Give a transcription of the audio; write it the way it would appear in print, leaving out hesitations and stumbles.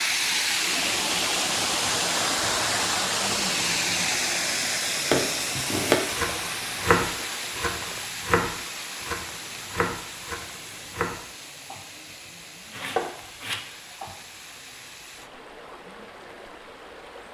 (no speech)